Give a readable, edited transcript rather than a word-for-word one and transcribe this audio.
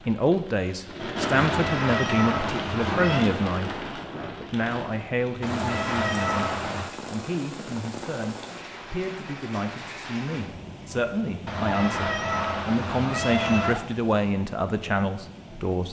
In old days, Stamford had never been a particular crony of mine, but now I hailed him with enthusiasm, and he, in his turn, appeared to be delighted to see me. "Certainly," I answered, and the conversation drifted away into other channels, doors.